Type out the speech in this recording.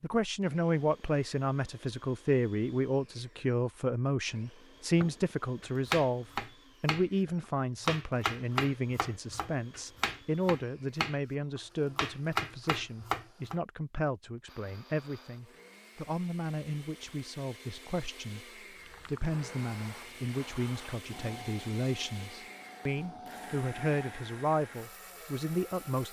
The question of knowing what place in our metaphysical theory we ought to secure for emotion seems difficult to resolve, and we even find some pleasure in leaving it in suspense, in order that it may be understood that a metaphysician is not compelled to explain everything. But on the manner in which we solve this question depends the manner in which we must cogitate these relations. Queen, who had heard of his arrival, was in the utmost